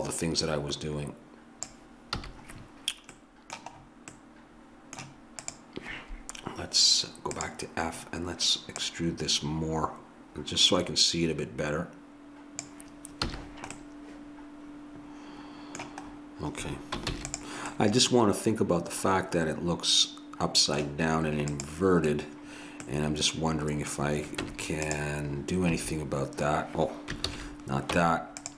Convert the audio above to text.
the things that I was doing. Let's go back to F and let's extrude this more, just so I can see it a bit better. Okay. I just want to think about the fact that it looks upside down and inverted, and I'm just wondering if I can do anything about that. Oh, not that.